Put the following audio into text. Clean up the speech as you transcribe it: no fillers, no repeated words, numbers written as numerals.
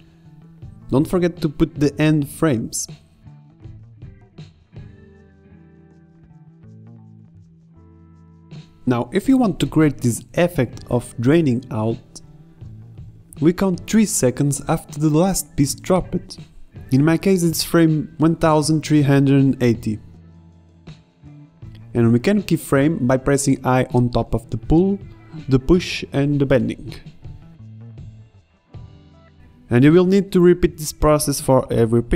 Don't forget to put the end frames. Now, if you want to create this effect of draining out, we count 3 seconds after the last piece dropped. In my case it's frame 1380. And we can keyframe by pressing I on top of the pull, the push and the bending. And you will need to repeat this process for every piece.